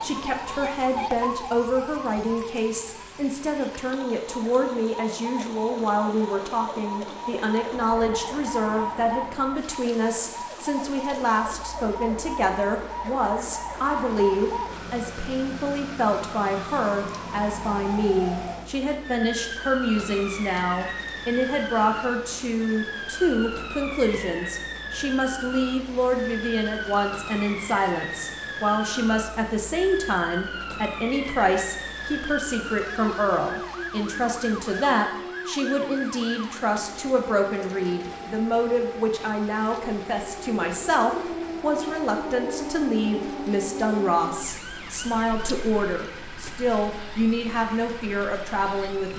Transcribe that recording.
She kept her head bent over her writing case instead of turning it toward me as usual while we were talking. The unacknowledged reserve that had come between us since we had last spoken together was, I believe, as painfully felt by her as by me. She had finished her musings now, and it had brought her to two conclusions. She must leave Lord Vivianne at once and in silence, while she must at the same time, at any price, keep her secret from Earl. In trusting to that, she would indeed trust to a broken reed. The motive which I now confessed to myself was reluctance to leave Miss Dunross. Smiled to order. Still, you need have no fear of traveling with